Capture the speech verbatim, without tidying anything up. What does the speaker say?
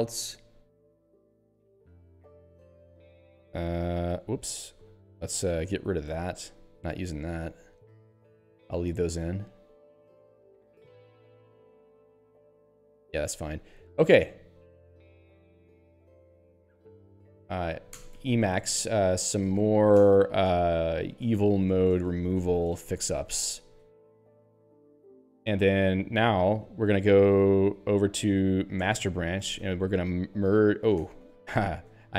else. Uh, whoops. Let's uh, get rid of that. Not using that. I'll leave those in. Yeah, that's fine. Okay. Uh, Emacs, uh, some more uh, evil mode removal fix-ups. And then now we're going to go over to master branch and we're going to merge. Oh, I